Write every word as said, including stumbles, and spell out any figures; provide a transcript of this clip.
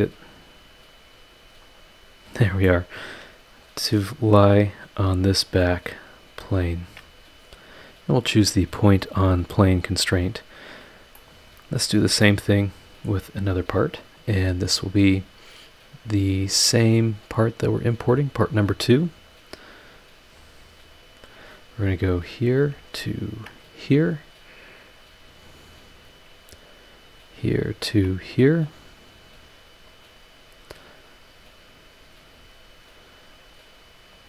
There we are, to lie on this back plane. And we'll choose the point on plane constraint. Let's do the same thing with another part, and this will be the same part that we're importing, part number two. We're going to go here to here, here to here,